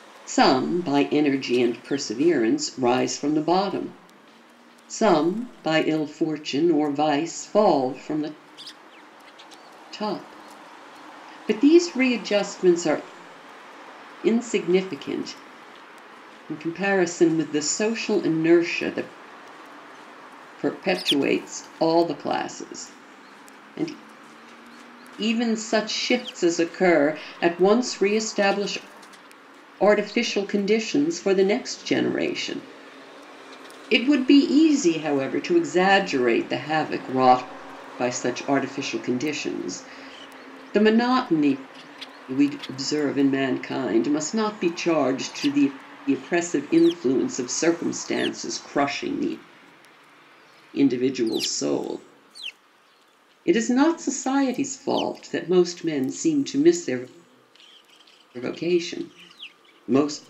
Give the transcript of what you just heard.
Some, by energy and perseverance, rise from the bottom. Some, by ill fortune or vice, fall from the top. But these readjustments are insignificant in comparison with the social inertia that perpetuates all the classes. And even such shifts as occur at once reestablish artificial conditions for the next generation. It would be easy, however, to exaggerate the havoc wrought by such artificial conditions. The monotony we observe in mankind must not be charged to the oppressive influence of circumstances crushing the individual soul. It is not society's fault that most men seem to miss their vocation. Most